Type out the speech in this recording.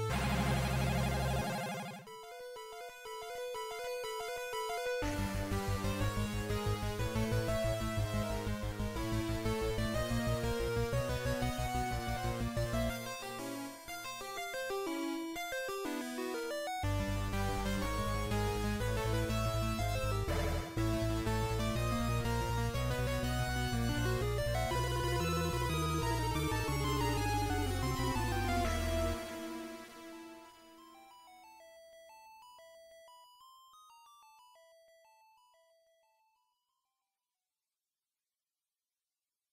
(no speech)